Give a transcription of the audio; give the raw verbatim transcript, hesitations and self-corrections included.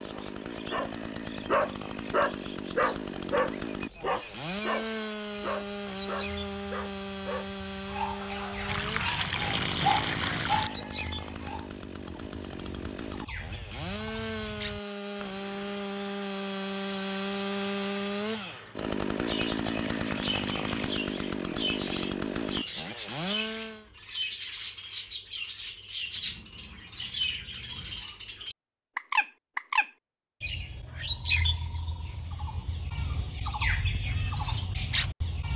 (no speech)